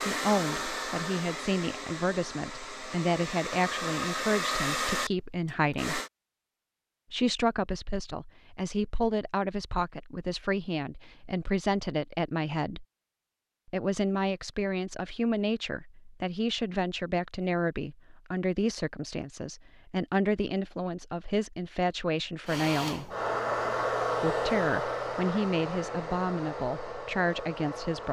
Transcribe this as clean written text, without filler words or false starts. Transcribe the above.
He owned that he had seen the advertisement and that it had actually encouraged him to keep in hiding. She struck up his pistol as he pulled it out of his pocket with his free hand and presented it at my head. It was in my experience of human nature that he should venture back to Narrabee under these circumstances and under the influence of his infatuation for Naomi, with terror when he made his abominable charge against his brother.